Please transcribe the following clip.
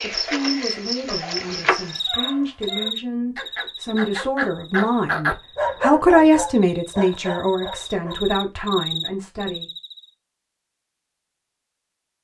The school was laboring under some strange delusion, some disorder of mind. How could I estimate its nature or extent without time and study?